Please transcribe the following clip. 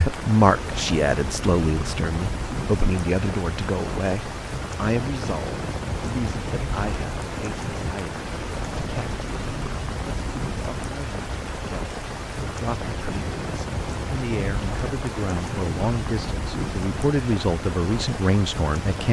Mark, she added slowly and sternly, opening the other door to go away, I am resolved, the reason that I have a society to catch you. Dropped the trees in the air and covered the ground for a long distance with the reported result of a recent rainstorm at